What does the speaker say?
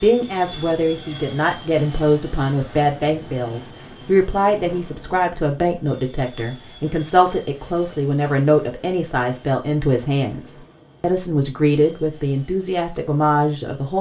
Being asked whether he did not get imposed upon with bad bank bills, he replied that he subscribed to a banknote detector and consulted it closely whenever a note of any size fell into his hands. Edison was greeted with the enthusiastic homage of the whole